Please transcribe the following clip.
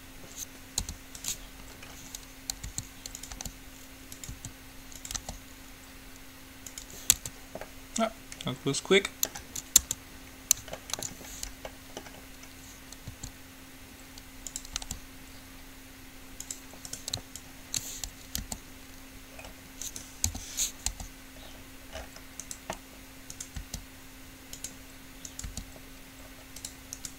Ah, that was quick.